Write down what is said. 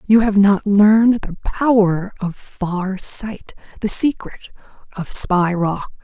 You have not learned the power of far sight, the secret of Spy Rock,